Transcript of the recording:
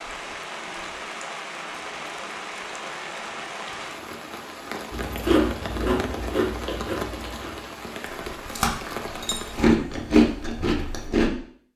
(no speech)